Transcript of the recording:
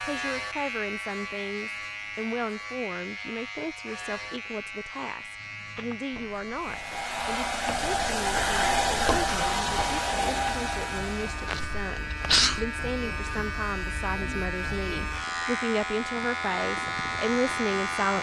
Because you are clever in some things, and well-informed, you may fancy yourself equal to the task, but indeed you are not. And if you possess the means you would do when the mischief is done. Been standing for some time beside his mother's knee, looking up into her face, and listening in silent